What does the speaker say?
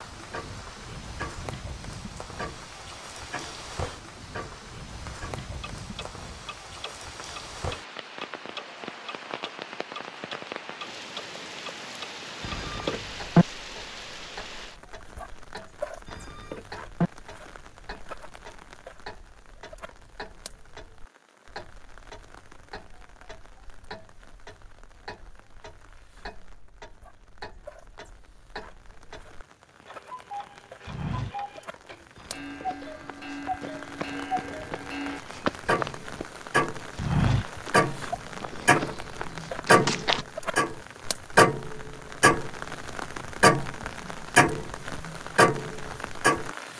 (no speech)